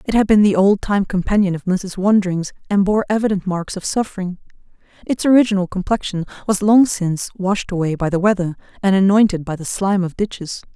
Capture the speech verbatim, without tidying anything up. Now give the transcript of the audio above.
It had been the old-time companion of Mliss's wanderings and bore evident marks of suffering. Its original complexion was long since washed away by the weather and anointed by the slime of ditches.